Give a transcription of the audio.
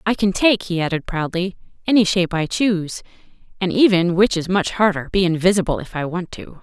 I can take," he added proudly, "any shape I choose, and even, which is much harder, be invisible if I want to."